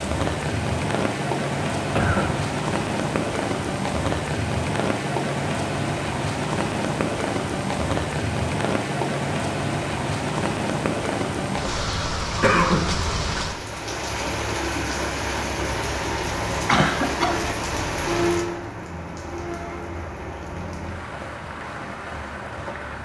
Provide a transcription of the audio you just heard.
(no speech)